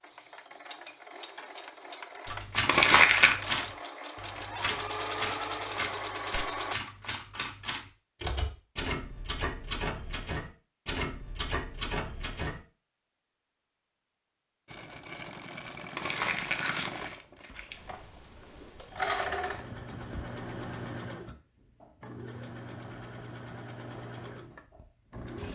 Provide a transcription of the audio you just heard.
(no speech)